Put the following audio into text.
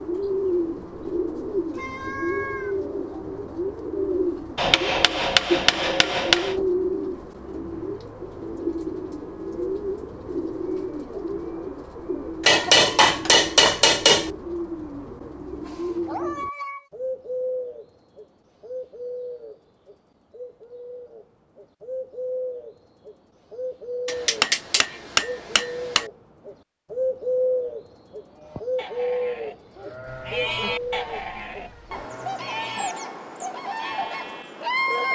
(no speech)